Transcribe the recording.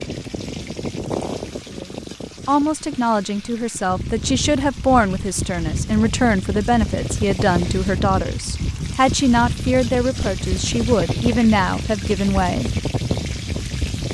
almost acknowledging to herself that she should have borne with his sternness in return for the benefits he had done to her daughters. Had she not feared their reproaches, she would, even now, have given way.